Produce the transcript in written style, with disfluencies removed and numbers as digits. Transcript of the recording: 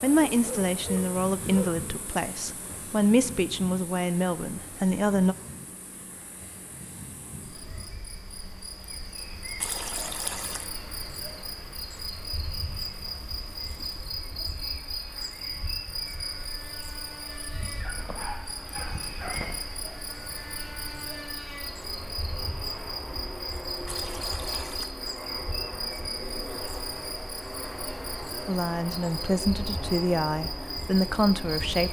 When my installation in the role of invalid took place, one Miss Beecham was away in Melbourne and the other not. Lines no pleasanter to the eye than the contour of shape